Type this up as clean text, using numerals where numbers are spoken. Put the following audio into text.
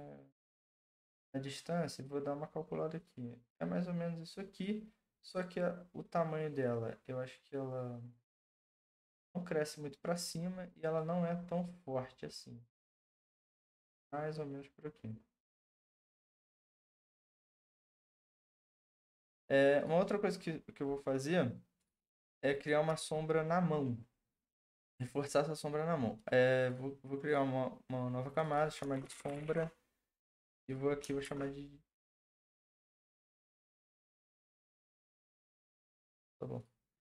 a distância, vou dar uma calculada aqui. É mais ou menos isso aqui, só que o tamanho dela, eu acho que ela não cresce muito para cima e ela não é tão forte assim. Mais ou menos por aqui. Uma outra coisa que eu vou fazer é criar uma sombra na mão. Reforçar essa sombra na mão. Vou criar uma nova camada, chamar de sombra. E vou chamar de... Tá bom.